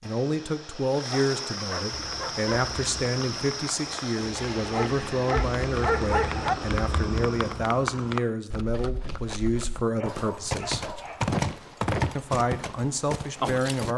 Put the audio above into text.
It only took 12 years to build it, and after standing 56 years it was overthrown by an earthquake, and after nearly 1,000 years the metal was used for other purposes. Dignified, unselfish bearing of our